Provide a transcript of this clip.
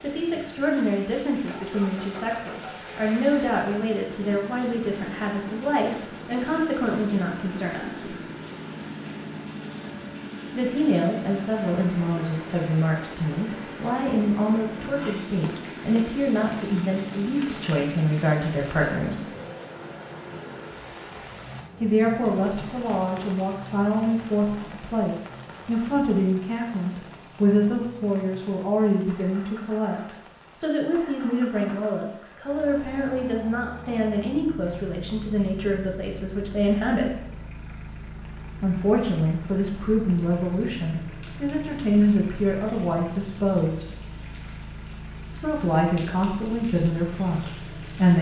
But these extraordinary differences between the two sexes are no doubt related to their widely different habits of life, and consequently do not concern us. The females, as several entomologists have remarked to me, lie in an almost torpid state, and appear not to evince the least choice in regard to their partners. He therefore left the lawn to walk silently forth to the place in front of the encampment, whither the warriors were already beginning to collect. So that with these nudibranch mollusks, colour apparently does not stand in any close relation to the nature of the places which they inhabit. Unfortunately for this prudent resolution, his entertainers appeared otherwise disposed. Snow White had constantly bidden their front, and they